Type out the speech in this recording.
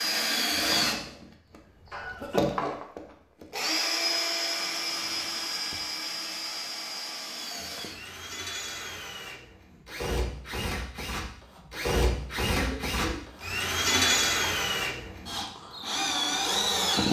(no speech)